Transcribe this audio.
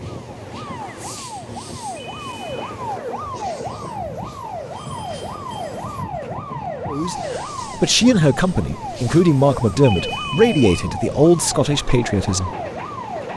But she and her company, including Mark McDermott, radiated the old Scottish patriotism.